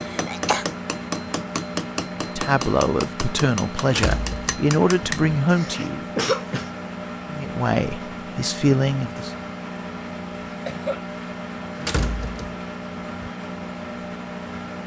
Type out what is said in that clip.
tableau of paternal pleasure in order to bring home to you, bring away this feeling of this.